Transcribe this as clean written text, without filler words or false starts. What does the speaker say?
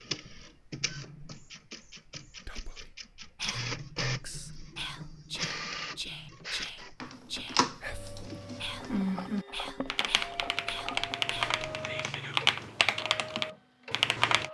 (no speech)